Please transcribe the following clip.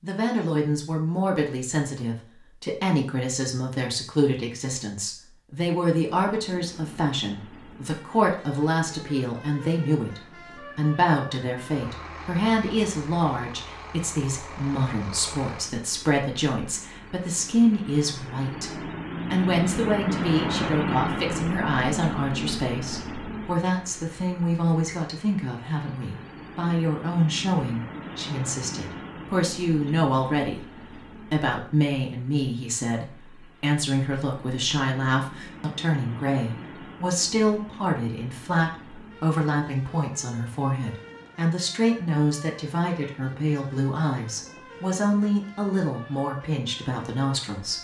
The van der Luydens were morbidly sensitive to any criticism of their secluded existence. They were the arbiters of fashion, the court of last appeal, and they knew it, and bowed to their fate. Her hand is large. It's these modern sports that spread the joints, but the skin is white. And when's the wedding to be? She broke off, fixing her eyes on Archer's face. For that's the thing we've always got to think of, haven't we? By your own showing, she insisted. Of course, you know already. About May and me, he said, answering her look with a shy laugh, turning gray, was still parted in flat, overlapping points on her forehead, and the straight nose that divided her pale blue eyes was only a little more pinched about the nostrils.